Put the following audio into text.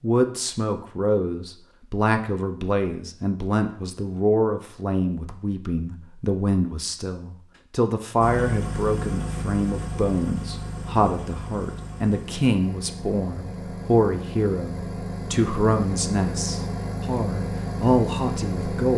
Wood smoke rose, black over blaze, and blent was the roar of flame with weeping. The wind was still, till the fire had broken the frame of bones, hot at the heart, and the king was born, hoary hero, to Hrone's nest, hard, all haughty with gold.